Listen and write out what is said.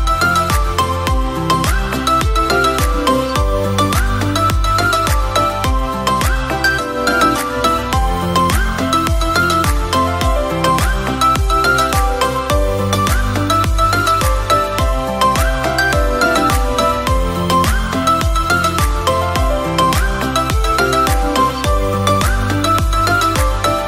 (no speech)